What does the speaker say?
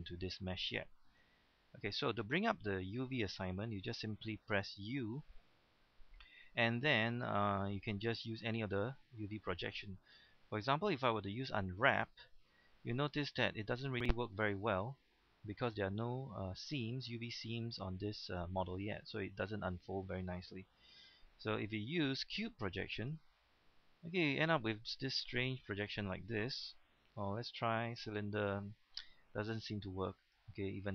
into this mesh yet. Okay, so to bring up the UV assignment, you just simply press U, and then you can just use any other UV projection. For example, if I were to use unwrap, you notice that it doesn't really work very well because there are no seams, UV seams on this model yet, so it doesn't unfold very nicely. So if you use cube projection, okay, you end up with this strange projection like this. Oh, let's try cylinder. Doesn't seem to work. Okay, even